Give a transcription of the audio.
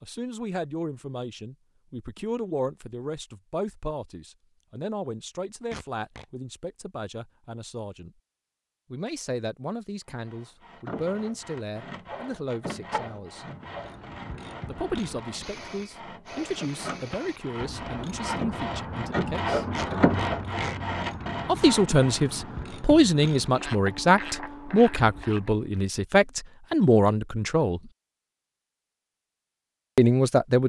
As soon as we had your information, we procured a warrant for the arrest of both parties, and then I went straight to their flat with Inspector Badger and a sergeant. We may say that one of these candles would burn in still air a little over 6 hours. The properties of these spectacles introduce a very curious and interesting feature into the case. Of these alternatives, poisoning is much more exact, more calculable in its effect, and more under control. The feeling was that there would